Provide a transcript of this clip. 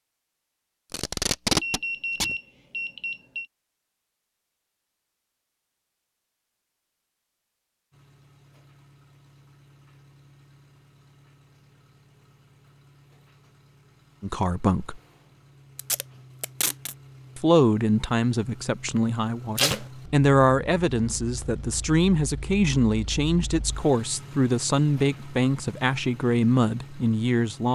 Car bunk. Flowed in times of exceptionally high water, and there are evidences that the stream has occasionally changed its course through the sun-baked banks of ashy gray mud in years long.